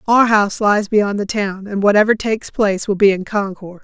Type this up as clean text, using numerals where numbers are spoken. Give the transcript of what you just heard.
Our house lies beyond the town, and whatever takes place will be in Concord.